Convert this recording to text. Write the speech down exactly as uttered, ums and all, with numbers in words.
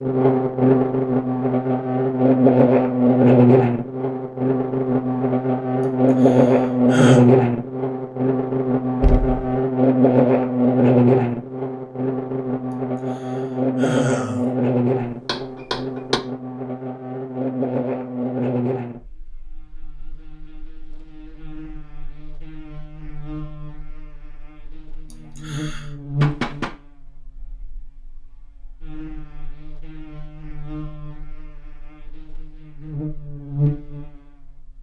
(no speech)